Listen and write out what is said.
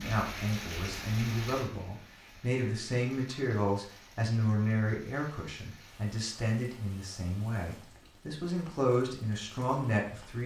out ankle-less and new rubber ball made of the same materials as an ordinary air cushion and distended in the same way. This was enclosed in a strong net of 3